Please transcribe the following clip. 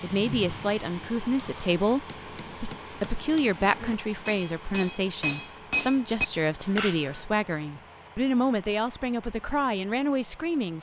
It may be a slight uncouthness at table, a peculiar back country phrase or pronunciation, some gesture of timidity or swaggering. But in a moment they all sprang up with a cry, and ran away screaming.